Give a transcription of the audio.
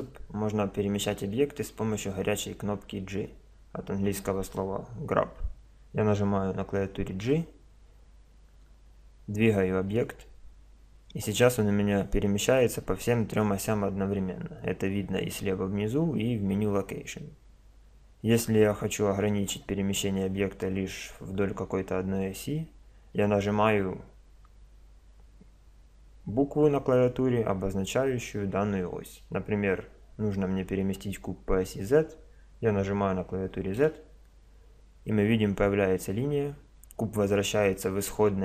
можно перемещать объекты с помощью горячей кнопки G, от английского слова grab. Я нажимаю на клавиатуре G, двигаю объект, и сейчас он у меня перемещается по всем 3 осям одновременно. Это видно и слева внизу, и в меню Location. Если я хочу ограничить перемещение объекта лишь вдоль какой-то одной оси, я нажимаю букву на клавиатуре, обозначающую данную ось. Например, нужно мне переместить куб по оси Z, я нажимаю на клавиатуре Z, и мы видим, появляется линия, куб возвращается в исходное